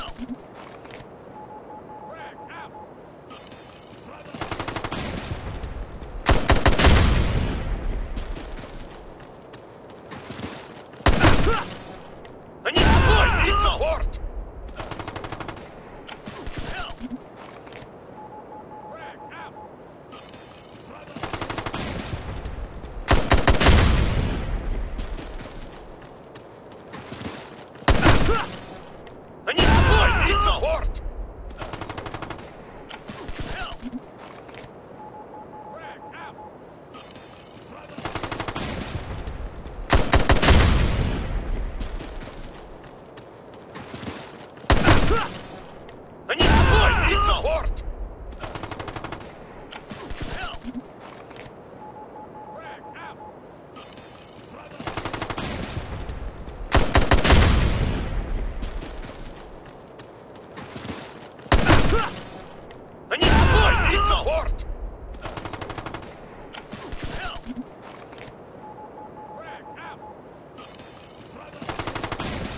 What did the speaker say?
(no speech)